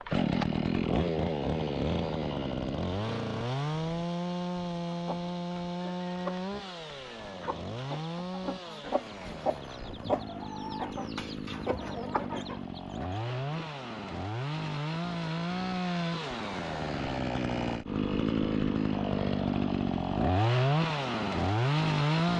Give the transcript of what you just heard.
(no speech)